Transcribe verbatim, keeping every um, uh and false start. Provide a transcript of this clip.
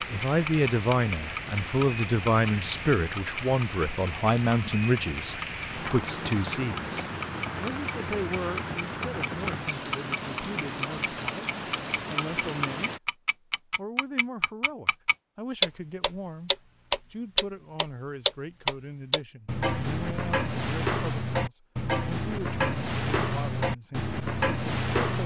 If I be a diviner, and full of the divining spirit which wandereth on high mountain ridges, twixt two seas. Was it that they were, instead of more sensitive, reputed more quiet and less romantic? Or were they more heroic? I wish I could get warm. Jude put it on her his greatcoat in addition.